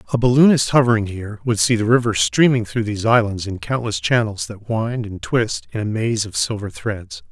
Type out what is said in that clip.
A balloonist hovering here would see the river streaming through these islands in countless channels that wind and twist in a maze of silver threads.